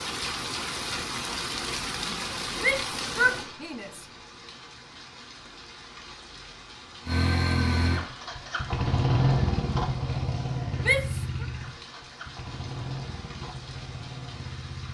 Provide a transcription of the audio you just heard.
Mr. Penis.